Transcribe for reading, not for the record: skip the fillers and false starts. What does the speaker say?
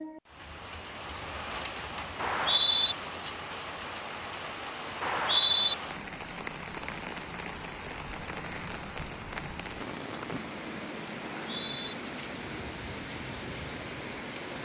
(no speech)